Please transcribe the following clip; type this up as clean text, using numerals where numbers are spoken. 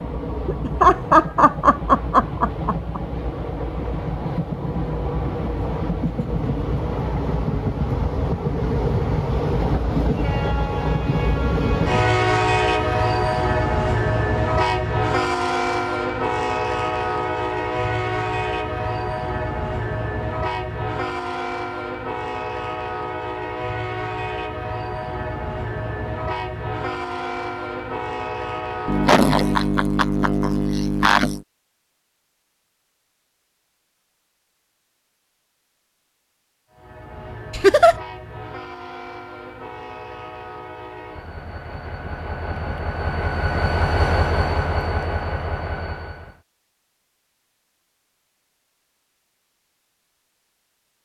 (no speech)